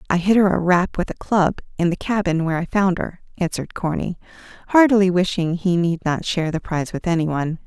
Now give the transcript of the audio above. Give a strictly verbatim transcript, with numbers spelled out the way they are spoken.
I hit her a rap with a club in the cabin where I found her, answered Corny, heartily wishing he need not share the prize with anyone.